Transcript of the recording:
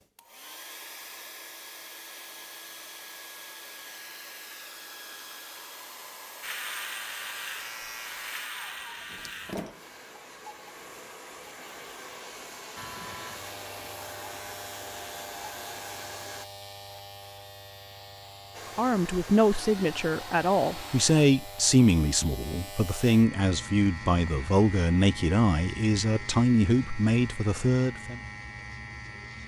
Armed with no signature at all. We say seemingly small, but the thing, as viewed by the vulgar naked eye, is a tiny hoop made for the third